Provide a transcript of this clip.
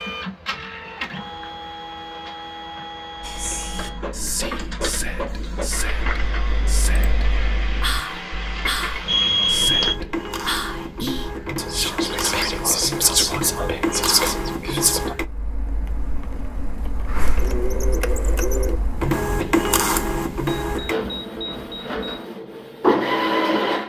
(no speech)